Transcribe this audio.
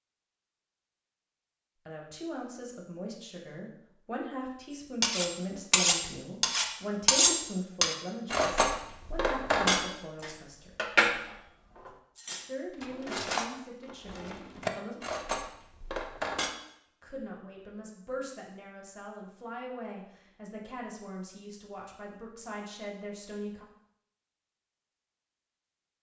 Allow 2 ounces of moist sugar, 1/2 teaspoonful of minced lemon peel, 1 tablespoonful of lemon juice, 1/2 pint of boiled custard. Serve using pre-sifted sugar, a little... Could not wait, but must burst that narrow cell and fly away, as the caddis worms he used to watch by the brookside shed their stony